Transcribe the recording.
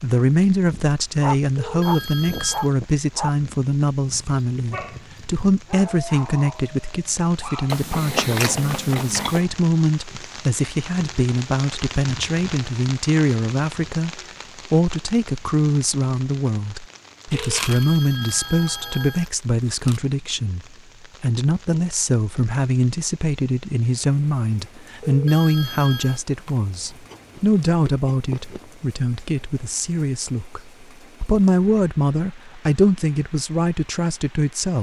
The remainder of that day and the whole of the next were a busy time for the Nubbles family, to whom everything connected with Kit's outfit and departure was matter of as great moment as if he had been about to penetrate into the interior of Africa or to take a cruise round the world. It was for a moment disposed to be vexed by this contradiction, and not the less so from having anticipated it in his own mind, and knowing how just it was. "No doubt about it," returned Kit with a serious look. "Upon my word, mother, I don't think it was right to trust it to itself.